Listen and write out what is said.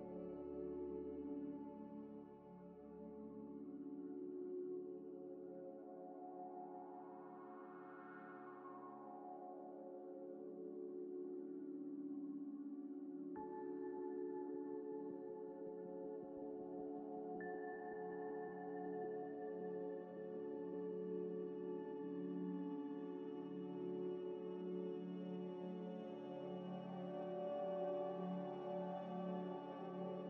(no speech)